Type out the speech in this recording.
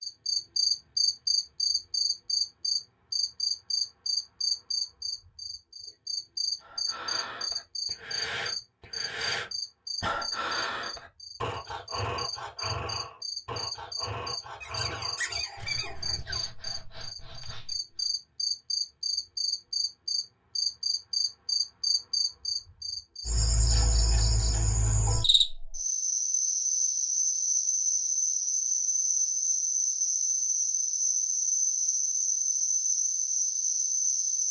(no speech)